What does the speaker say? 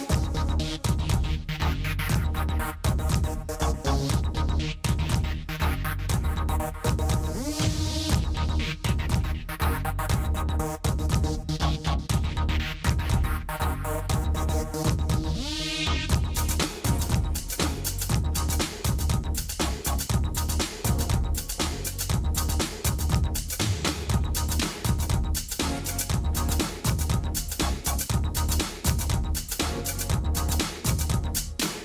(no speech)